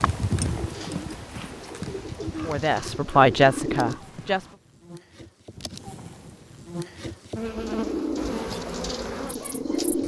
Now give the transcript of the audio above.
"For this," replied Jessica.